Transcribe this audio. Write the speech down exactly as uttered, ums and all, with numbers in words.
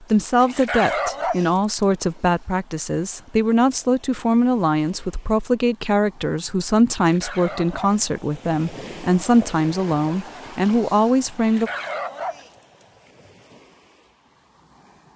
Themselves adept in all sorts of bad practices, they were not slow to form an alliance with profligate characters who sometimes worked in concert with them, and sometimes alone, and who always framed a